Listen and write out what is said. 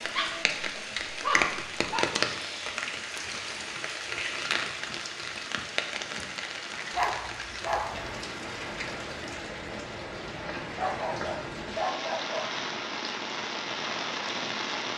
(no speech)